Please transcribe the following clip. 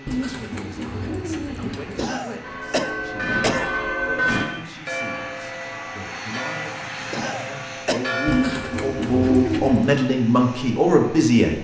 Or meddling monkey, or a busy ape.